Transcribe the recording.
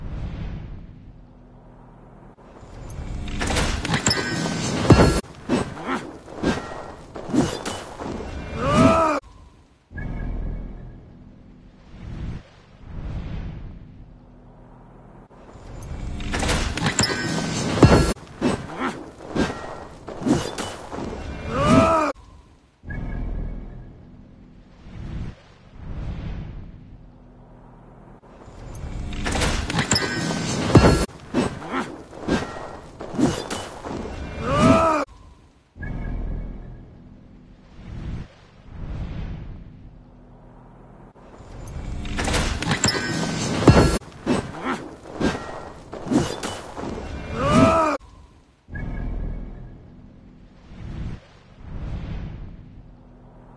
(no speech)